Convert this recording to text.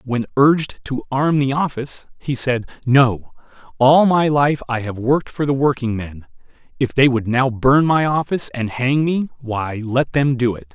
When urged to arm the office, he said, "No. All my life I have worked for the working men. If they would now burn my office and hang me, why, let them do it."